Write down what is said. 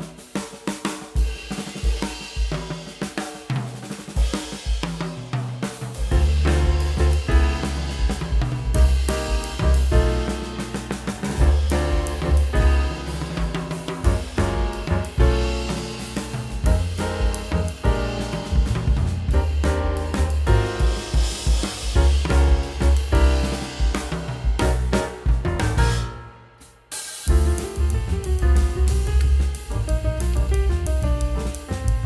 (no speech)